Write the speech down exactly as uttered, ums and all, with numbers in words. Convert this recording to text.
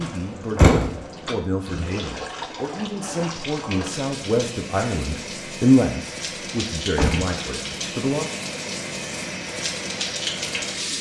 Eaton or Dublin, or Milford Haven, or even some port in the southwest of Ireland, unless, which is very unlikely, for the law.